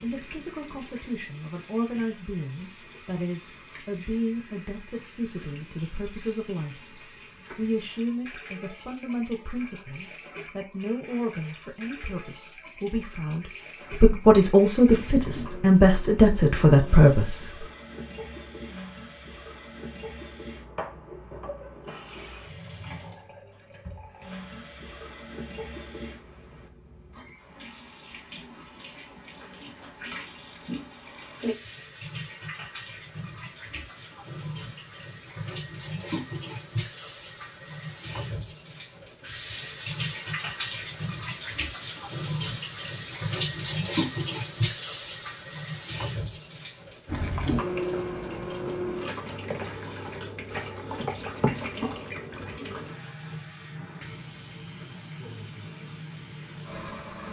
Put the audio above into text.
In the physical constitution of an organized being, that is, a being adapted suitably to the purposes of life, we assume it as a fundamental principle that no organ for any purpose will be found but what is also the fittest and best adapted for that purpose.